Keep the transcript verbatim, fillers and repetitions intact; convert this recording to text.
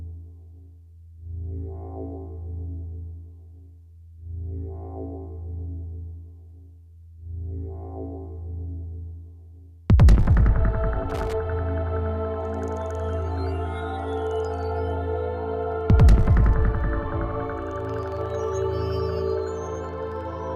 (no speech)